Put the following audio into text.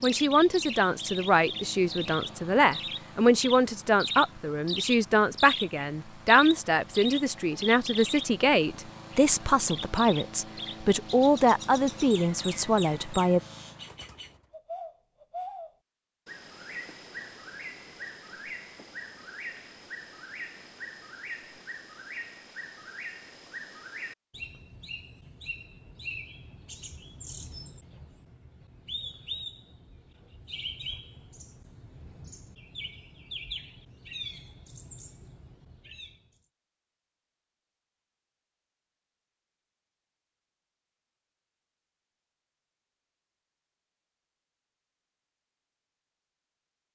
When she wanted to dance to the right, the shoes would dance to the left, and when she wanted to dance up the room, the shoes danced back again, down the steps, into the street, and out of the city gate. This puzzled the pirates, but all their other feelings were swallowed by a...